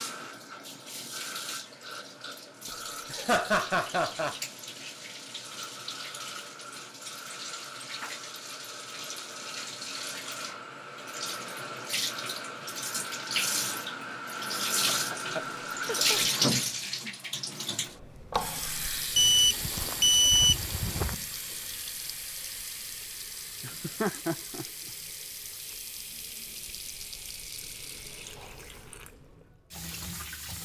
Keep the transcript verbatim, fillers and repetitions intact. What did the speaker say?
(no speech)